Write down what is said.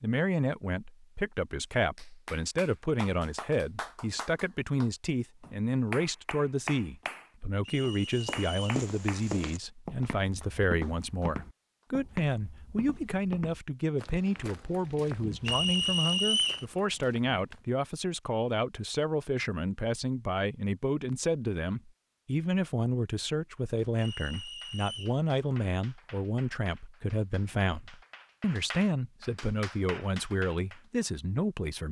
The marionette went, picked up his cap, but instead of putting it on his head, he stuck it between his teeth and then raced toward the sea. Pinocchio reaches the island of the busy bees and finds the fairy once more. "Good man, will you be kind enough to give a penny to a poor boy who is yawning from hunger?" Before starting out, the officers called out to several fishermen passing by in a boat and said to them, "Even if one were to search with a lantern, not one idle man or one tramp could have been found." "I understand," said Pinocchio at once wearily. "This is no place for